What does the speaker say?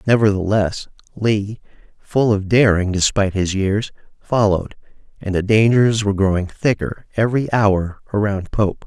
Nevertheless, Lee, full of daring despite his years, followed, and the dangers were growing thicker every hour around Pope.